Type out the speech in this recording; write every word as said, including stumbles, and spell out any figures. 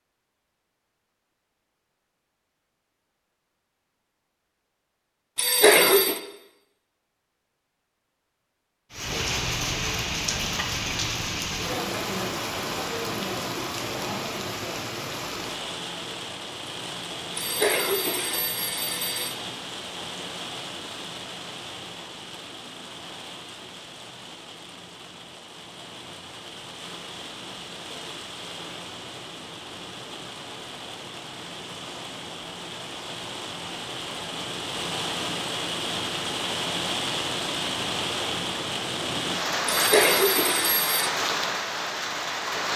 (no speech)